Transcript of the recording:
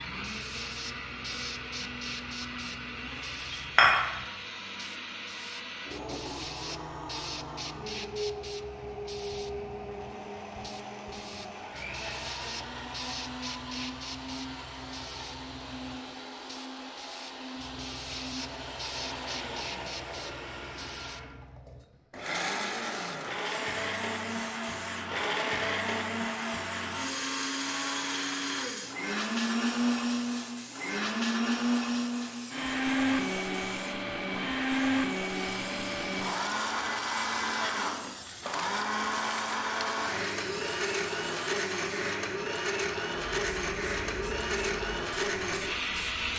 (no speech)